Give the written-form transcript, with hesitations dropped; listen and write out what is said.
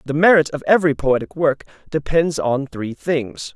The merit of every poetic work depends on three things.